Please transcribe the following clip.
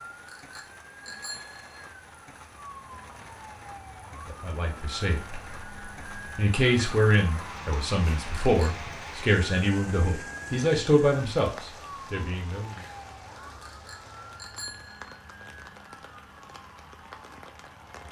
I like to say. In a case wherein there was some minutes before scarce any room to hope, these lie stowed by themselves, there being no...